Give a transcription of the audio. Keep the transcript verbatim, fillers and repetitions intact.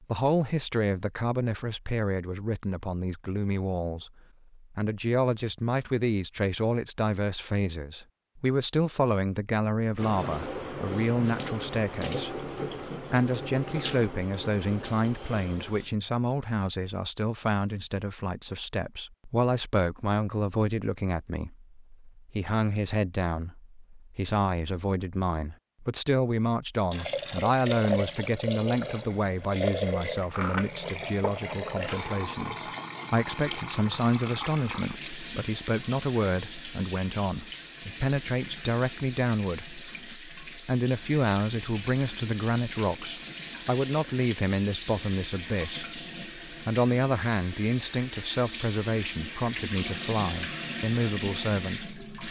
The whole history of the Carboniferous period was written upon these gloomy walls, and a geologist might with ease trace all its diverse phases. We were still following the gallery of lava, a real natural staircase, and as gently sloping as those inclined planes which in some old houses are still found instead of flights of steps. While I spoke, my uncle avoided looking at me. He hung his head down. His eyes avoided mine. But still we marched on, and I alone was forgetting the length of the way by losing myself in the midst of geological contemplations. I expected some signs of astonishment, but he spoke not a word and went on. It penetrates directly downward, and in a few hours it will bring us to the granite rocks. I would not leave him in this bottomless abyss, and on the other hand the instinct of self-preservation prompted me to fly, immovable servant.